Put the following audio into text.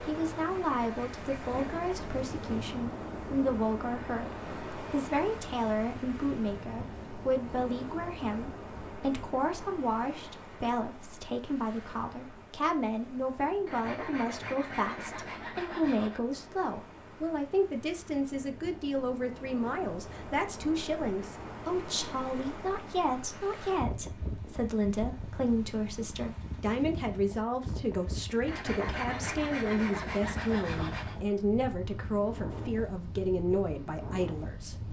He was now liable to the vulgarest persecution from the vulgar herd. His very tailor and bootmaker would beleaguer him, and coarse unwashed bailiffs take him by the collar. Cabmen know very well who must go fast and who may go slow. Well, I think the distance is a good deal over 3 miles. That's 2 shillings. Oh, Charlie, not yet, not yet, said Linda, clinging to her sister. Diamond had resolved to go straight to the cab stand where he was best known, and never to crawl for fear of getting annoyed by idlers.